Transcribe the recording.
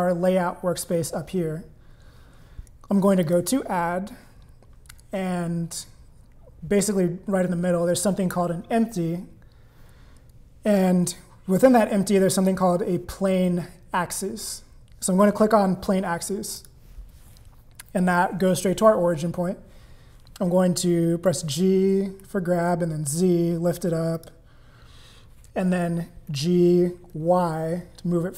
our layout workspace up here. I'm going to go to Add, and basically right in the middle, there's something called an empty. And within that empty, there's something called a plane axis. So I'm going to click on plane axis, and that goes straight to our origin point. I'm going to press G for grab, and then Z, lift it up, and then G, Y to move it